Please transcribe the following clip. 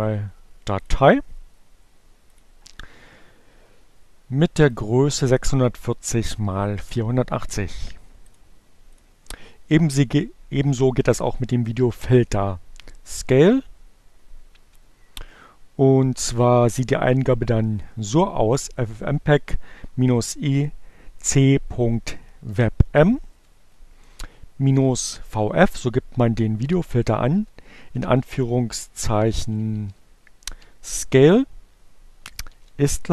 Datei mit der Größe 640 x 480. Ebenso geht das auch mit dem Videofilter Scale. Und zwar sieht die Eingabe dann so aus: ffmpeg-i c.webm-vf, so gibt man den Videofilter an, in Anführungszeichen Scale ist